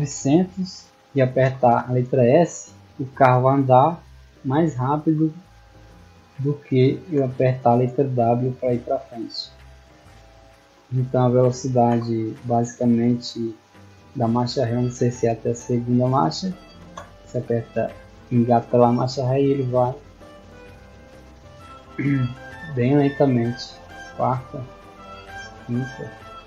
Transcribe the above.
900 e apertar a letra S, o carro vai andar mais rápido do que eu apertar a letra W para ir para frente. Então a velocidade basicamente da marcha ré, onde você até a segunda marcha, você aperta, engata lá a marcha ré e ele vai bem lentamente. Quarta, quinta,